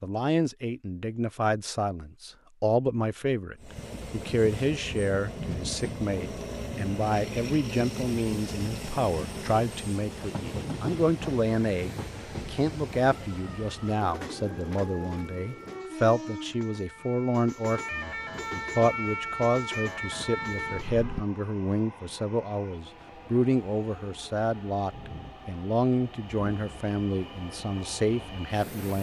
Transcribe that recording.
The lions ate in dignified silence, all but my favorite, who carried his share to his sick mate, and by every gentle means in his power tried to make her eat. "I'm going to lay an egg. I can't look after you just now," said the mother one day, felt that she was a forlorn orphan, a thought which caused her to sit with her head under her wing for several hours, brooding over her sad lot and longing to join her family in some safe and happy land.